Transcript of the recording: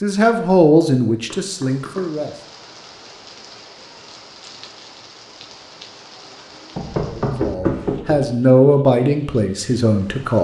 These have holes in which to slink for rest. Has no abiding place his own to call.